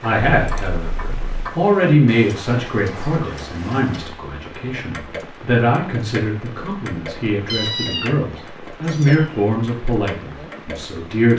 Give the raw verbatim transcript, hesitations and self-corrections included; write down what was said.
I had, however, already made such great progress in my mystical education that I considered the compliments he addressed to the girls as mere forms of politeness, so dear